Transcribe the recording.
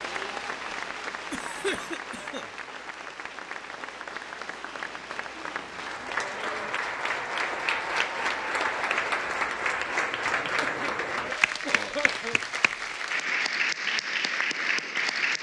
(no speech)